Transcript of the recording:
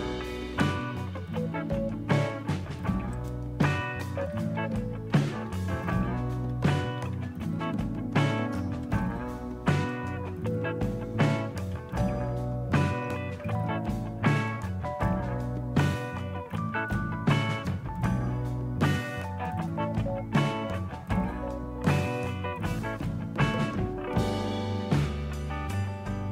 (no speech)